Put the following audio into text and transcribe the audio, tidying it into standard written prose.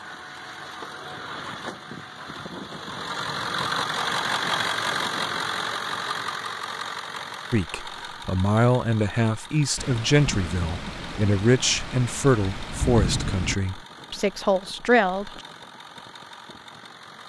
Creek, 1.5 miles east of Gentryville, in a rich and fertile forest country. 6 holes drilled.